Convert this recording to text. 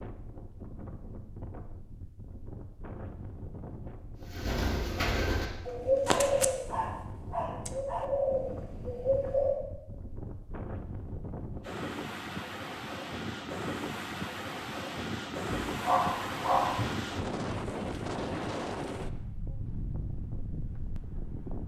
(no speech)